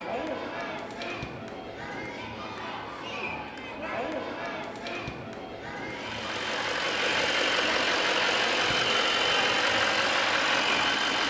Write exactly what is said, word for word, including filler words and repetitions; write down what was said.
(no speech)